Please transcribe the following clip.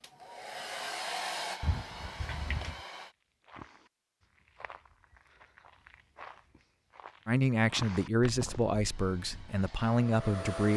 Grinding action of the irresistible icebergs and the piling up of debris